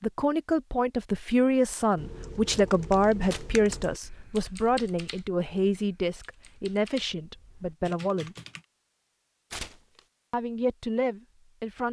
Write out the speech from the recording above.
The conical point of the furious sun, which like a barb had pierced us, was broadening into a hazy disk, inefficient but benevolent. Having yet to live, in front